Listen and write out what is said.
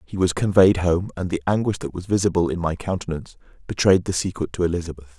He was conveyed home, and the anguish that was visible in my countenance betrayed the secret to Elizabeth.